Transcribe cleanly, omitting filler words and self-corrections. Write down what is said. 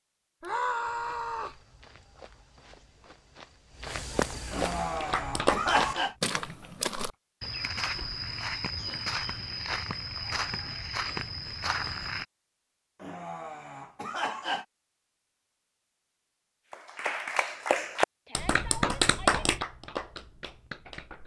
(no speech)